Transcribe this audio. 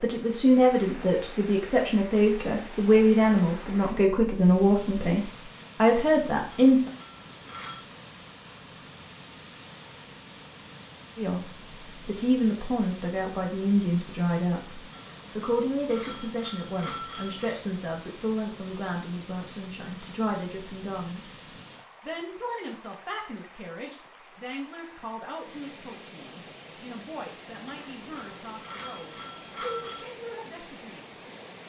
but it was soon evident that, with the exception of Thaouka, the wearied animals could not go quicker than a walking pace. I have heard that inside that even the ponds dug out by the Indians were dried up. Accordingly, they took possession at once, and stretched themselves at full length on the ground in the bright sunshine to dry their dripping garments. Then, throwing himself back in his carriage, Danglars called out to his coachman, in a voice that might be heard across the road, "To the Chamber of Deputies!"